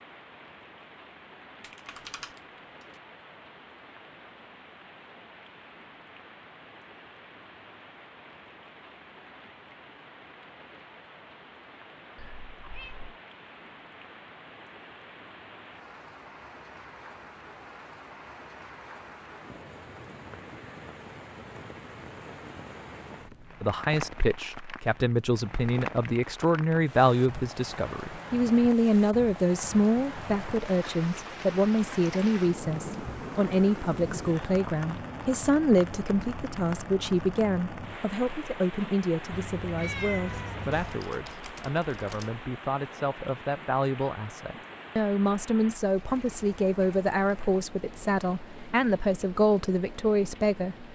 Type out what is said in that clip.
The highest pitch, Captain Mitchell's opinion of the extraordinary value of his discovery. He was merely another of those small, backward urchins that one may see at any recess, on any public school playground. His son lived to complete the task which he began, of helping to open India to the civilized world. But afterwards, another government bethought itself of that valuable asset. No, Masterman so pompously gave over the Arab horse with its saddle, and the purse of gold to the victorious beggar,